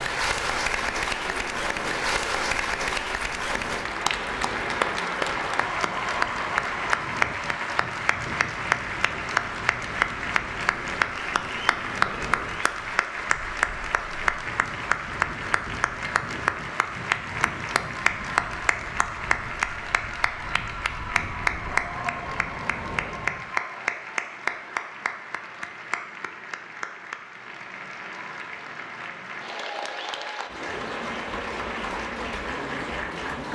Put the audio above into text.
(no speech)